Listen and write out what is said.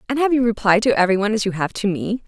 And have you replied to everyone as you have to me?